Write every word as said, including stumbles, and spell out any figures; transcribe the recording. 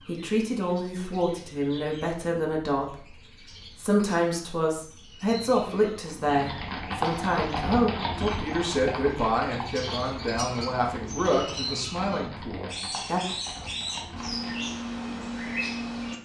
He treated all who thwarted him no better than a dog. Sometimes 'twas, heads off, lictors there. Sometimes, oh. So Peter said goodbye and kept on down the Laughing Brook to the Smiling Pool. That